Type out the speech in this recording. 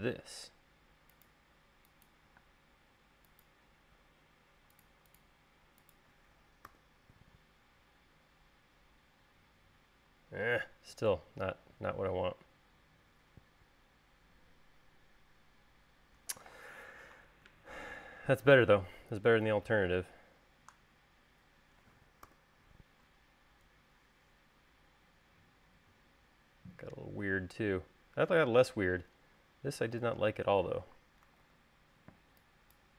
this. Still not what I want. That's better though. That's better than the alternative. Got a little weird too. I thought I got less weird. This I did not like at all though.